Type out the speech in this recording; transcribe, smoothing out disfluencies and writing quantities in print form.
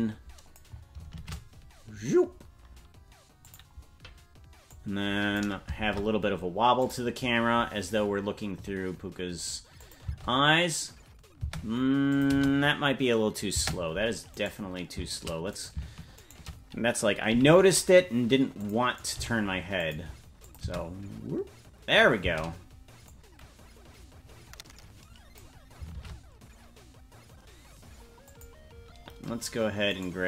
Zoop. And then have a little bit of a wobble to the camera as though we're looking through Puka's eyes. That might be a little too slow. That is definitely too slow. That's like, I noticed it and didn't want to turn my head. So, whoop, there we go. Let's go ahead and grab